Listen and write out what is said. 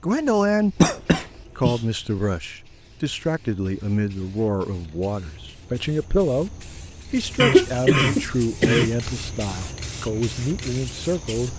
"Gwendolen!" called Mr. Brush, distractedly amid the roar of waters. Fetching a pillow, he stretched out in true Oriental style. The skull was neatly encircled